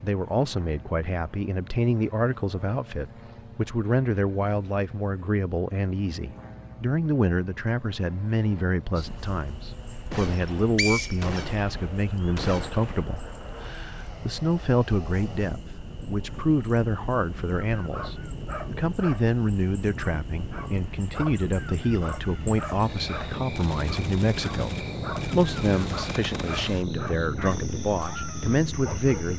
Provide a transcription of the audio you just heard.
They were also made quite happy in obtaining the articles of outfit which would render their wild life more agreeable and easy. During the winter the trappers had many very pleasant times, for they had little work beyond the task of making themselves comfortable. The snow fell to a great depth, which proved rather hard for their animals. The company then renewed their trapping and continued it up the Gila to a point opposite the copper mines of New Mexico. Most of them, sufficiently ashamed of their drunken debauch, commenced with vigor